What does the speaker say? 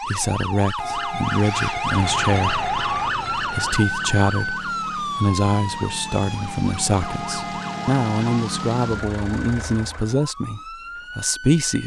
He sat erect and rigid in his chair. His teeth chattered, and his eyes were starting from their sockets. Now an indescribable uneasiness possessed me. A species